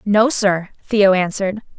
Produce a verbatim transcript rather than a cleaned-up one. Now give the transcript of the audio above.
No, sir, Theo answered.